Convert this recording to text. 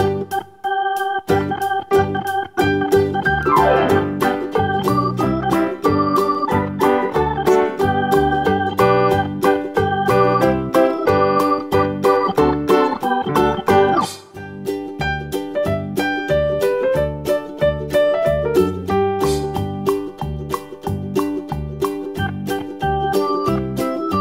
(no speech)